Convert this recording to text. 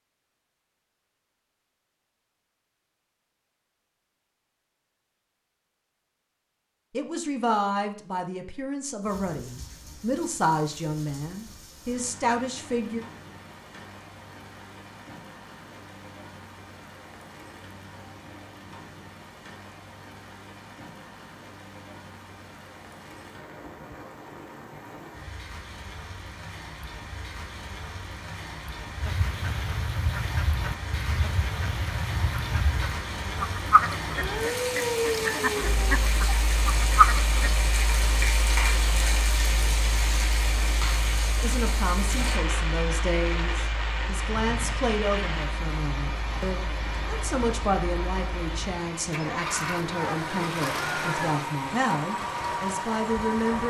It was revived by the appearance of a ruddy, middle-sized young man, his stoutish figure isn't a promising place in those days. His glance played over her for a moment, not so much by the unlikely chance of an accidental encounter with Ralph Marvell, as by the remembrance